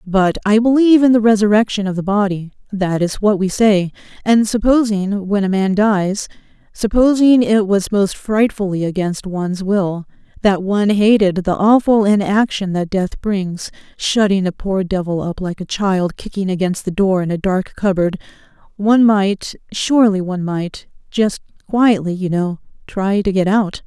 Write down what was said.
But I believe in the resurrection of the body. That is what we say. And supposing, when a man dies, supposing it was most frightfully against one's will, that one hated the awful inaction that death brings, shutting a poor devil up like a child kicking against the door in a dark cupboard, surely one might, just quietly, try to get out.